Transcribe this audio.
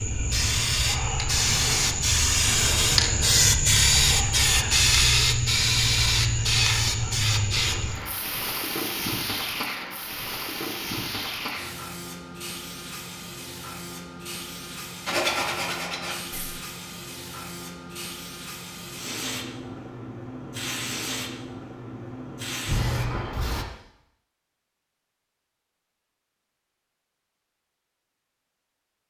(no speech)